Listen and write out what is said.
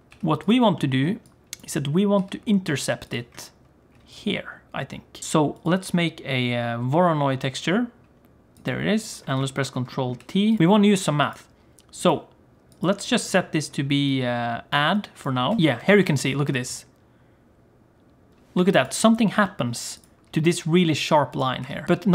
What we want to do is that we want to intercept it here, I think. So let's make a Voronoi texture. There it is, and let's press Ctrl T. We want to use some math. So let's just set this to be add for now. Yeah, here you can see, look at this. Look at that, something happens to this really sharp line here. But